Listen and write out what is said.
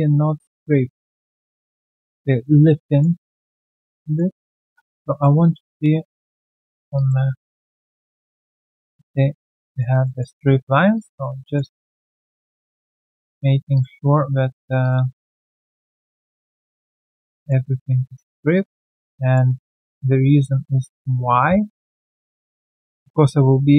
cannot break the left hand. So I want to see on they have the straight lines, so just making sure that everything is straight, and the reason is why, because I will be